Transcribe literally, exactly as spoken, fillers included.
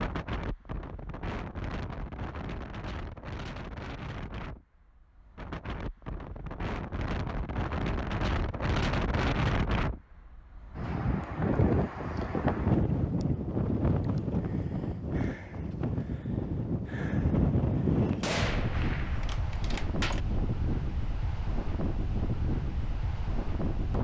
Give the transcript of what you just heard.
(no speech)